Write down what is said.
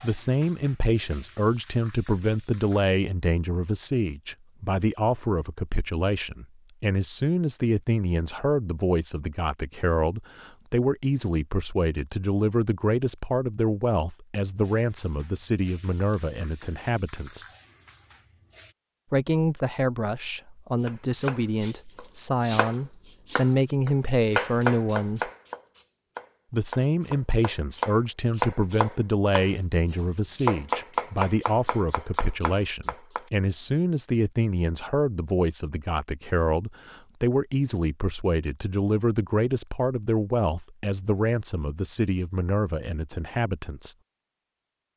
The same impatience urged him to prevent the delay and danger of a siege by the offer of a capitulation, and as soon as the Athenians heard the voice of the Gothic herald, they were easily persuaded to deliver the greatest part of their wealth as the ransom of the city of Minerva and its inhabitants. Breaking the hairbrush on the disobedient Scion, and making him pay for a new one. The same impatience urged him to prevent the delay and danger of a siege by the offer of a capitulation, and as soon as the Athenians heard the voice of the Gothic herald, they were easily persuaded to deliver the greatest part of their wealth as the ransom of the city of Minerva and its inhabitants.